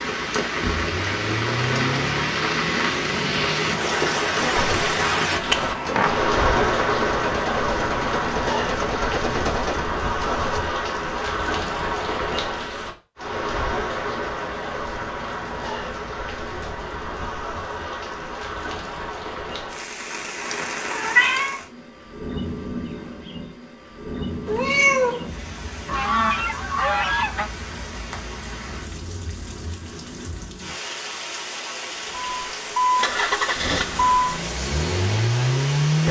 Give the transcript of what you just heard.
(no speech)